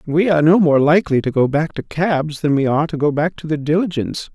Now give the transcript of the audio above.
We are no more likely to go back to cabs than we are to go back to the diligence.